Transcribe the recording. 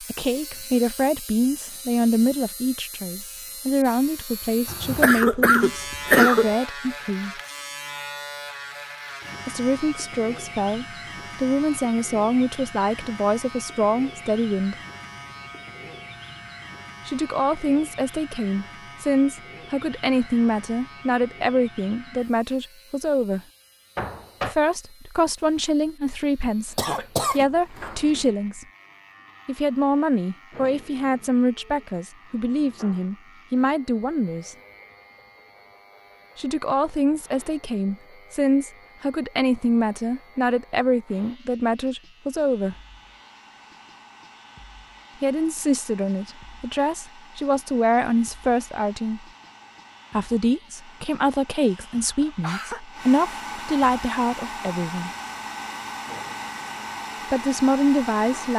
A cake made of red beans lay on the middle of each tray, and around it were placed sugar maple leaves colored red and green. As the rhythmic strokes fell, the woman sang a song which was like the voice of a strong, steady wind. She took all things as they came, since how could anything matter now that everything that mattered was over? First, it cost 1 shilling and 3 pence, the other 2 shillings. If he had more money, or if he had some rich backers who believed in him, he might do wonders. She took all things as they came, since how could anything matter now that everything that mattered was over? He had insisted on it, the dress she was to wear on his first outing. After these came other cakes and sweetmeats, enough to delight the heart of everyone. But this modern device